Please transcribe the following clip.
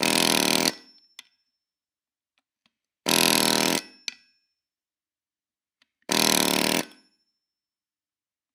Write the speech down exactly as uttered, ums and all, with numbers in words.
(no speech)